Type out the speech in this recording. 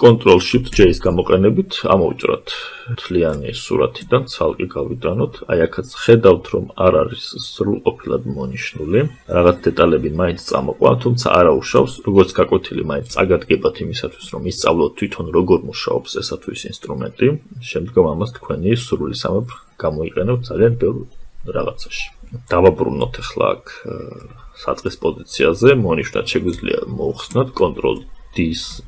Ctrl-Shift-J გამოყენებით ამოვჭრათ თლიანი სურათიდან ცალკე გავიტრანოთ. აი აქაც ხედავთ რომ არ არის სრულყოფილად მონიშნული. რაღაც დეტალები მაინც წამოყვა, თუმცა არა უშავს, როგორც გაკვეთილი მაინც წაგადგებათ იმისათვის რომ ისწავლოთ თვითონ როგორ მუშაობს ესა თუ ის ინსტრუმენტი. შემდგომ ამას თქვენი სრულისამებრ გამოიყენებთ ძალიან ბევრ რაღაცაში. დავაბრუნოთ ახლა აქ საწყის პოზიციაზე, მონიშნად შეგვიძლია მოუხსნათ Ctrl-D-ს